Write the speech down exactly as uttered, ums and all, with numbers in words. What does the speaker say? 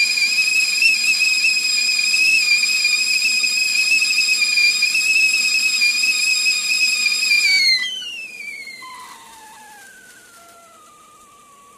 (no speech)